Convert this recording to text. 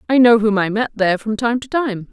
I know whom I met there from time to time.